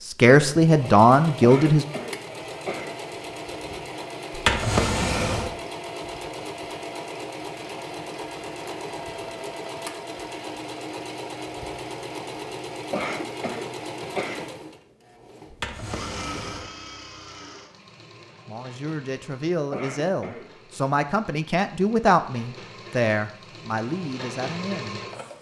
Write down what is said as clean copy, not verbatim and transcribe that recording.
Scarcely had dawn gilded his... Monsieur de Treville is ill, so my company can't do without me. There, my leave is at an end.